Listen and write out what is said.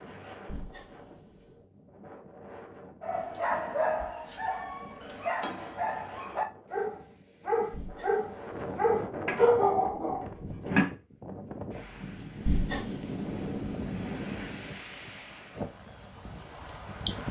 (no speech)